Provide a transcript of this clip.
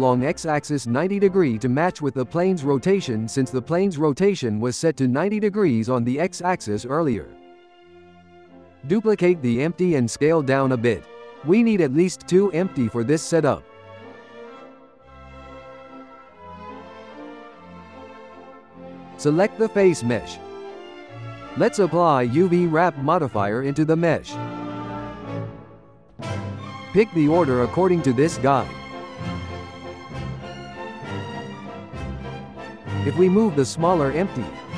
along x-axis 90 degree to match with the plane's rotation, since the plane's rotation was set to 90 degrees on the x-axis earlier. Duplicate the empty and scale down a bit. We need at least 2 empty for this setup. Select the face mesh. Let's apply UV wrap modifier into the mesh. Pick the order according to this guide. If we move the smaller empty